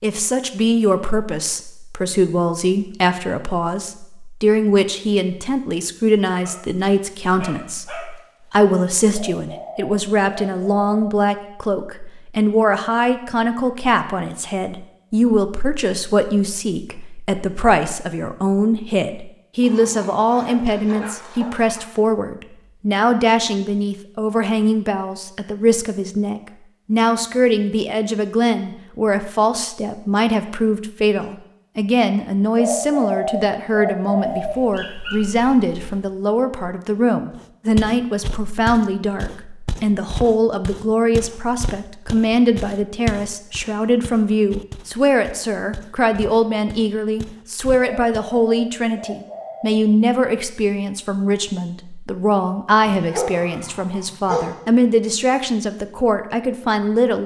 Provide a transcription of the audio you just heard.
If such be your purpose, pursued Wolsey, after a pause, during which he intently scrutinized the knight's countenance, I will assist you in it. It was wrapped in a long black cloak, and wore a high conical cap on its head. You will purchase what you seek at the price of your own head. Heedless of all impediments, he pressed forward, now dashing beneath overhanging boughs at the risk of his neck, now skirting the edge of a glen where a false step might have proved fatal. Again, a noise similar to that heard a moment before resounded from the lower part of the room. The night was profoundly dark, and the whole of the glorious prospect commanded by the terrace shrouded from view. Swear it, sir, cried the old man eagerly. Swear it by the Holy Trinity. May you never experience from Richmond the wrong I have experienced from his father. Amid the distractions of the court, I could find little